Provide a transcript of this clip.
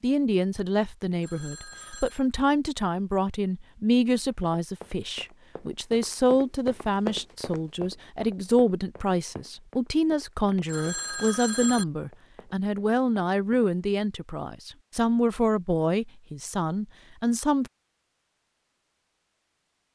The Indians had left the neighbourhood, but from time to time brought in meagre supplies of fish, which they sold to the famished soldiers at exorbitant prices. Utina's conjurer was of the number, and had well nigh ruined the enterprise. Some were for a boy, his son, and some